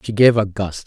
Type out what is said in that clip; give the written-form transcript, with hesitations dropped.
She gave a gasp.